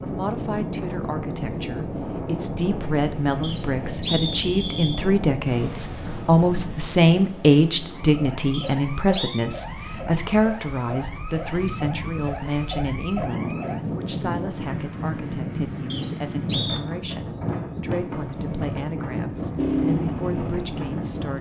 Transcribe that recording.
Of modified Tudor architecture, its deep red mellowed bricks had achieved in 3 decades almost the same aged dignity and impressiveness as characterized the 3-century-old mansion in England which Silas Hackett's architect had used as an inspiration. Drake wanted to play anagrams, and before the bridge games started,